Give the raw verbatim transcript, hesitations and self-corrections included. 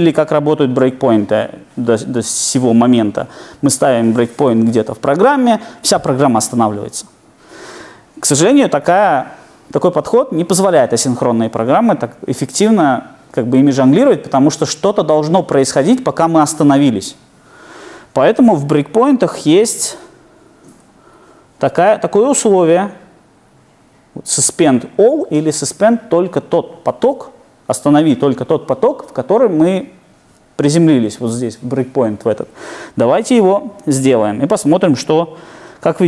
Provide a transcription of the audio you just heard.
Или как работают брейкпоинты до, до сего момента. Мы ставим брейкпоинт где-то в программе, вся программа останавливается. К сожалению, такая, такой подход не позволяет асинхронные программы так эффективно как бы ими жонглировать, потому что что-то должно происходить, пока мы остановились. Поэтому в брейкпоинтах есть такая, такое условие suspend all или suspend только тот поток, останови только тот поток, в который мы приземлились вот здесь, в брейкпоинт в этот. Давайте его сделаем и посмотрим, что, как